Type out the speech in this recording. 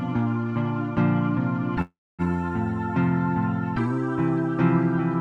(no speech)